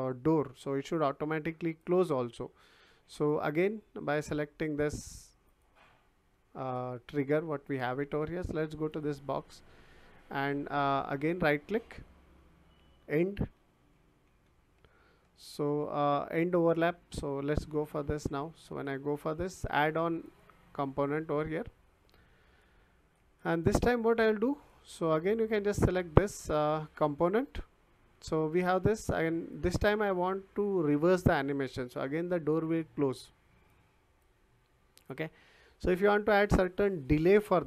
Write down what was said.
door, so it should automatically close also. So again, by selecting this trigger, what we have it over here, so let's go to this box and again right click, end. So end overlap, so let's go for this now. So when I go for this add on component over here, and this time what I'll do, so again you can just select this component. So we have this, and this time I want to reverse the animation, so again the door will close. Okay, so if you want to add certain delay for